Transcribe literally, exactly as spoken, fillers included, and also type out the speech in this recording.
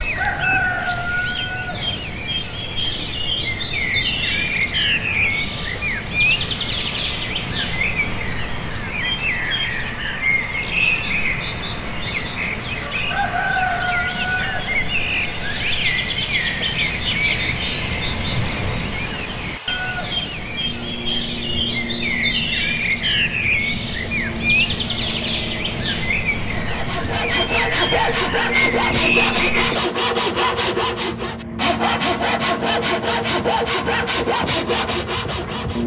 (no speech)